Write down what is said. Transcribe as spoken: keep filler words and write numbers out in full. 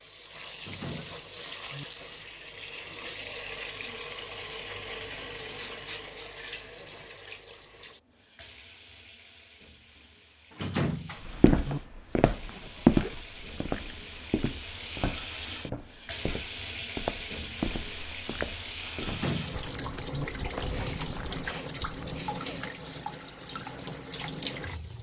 (no speech)